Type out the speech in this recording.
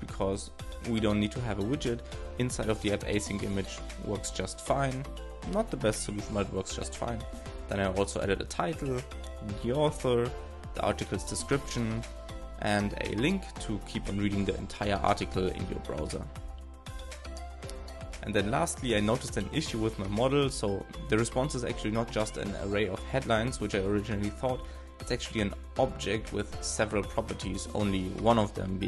because we don't need to have a widget. Inside of the app, async image works just fine. Not the best solution, but it works just fine. Then I also added a title, the author, the article's description, and a link to keep on reading the entire article in your browser. And then lastly, I noticed an issue with my model. So the response is actually not just an array of headlines, which I originally thought. It's actually an object with several properties, only one of them being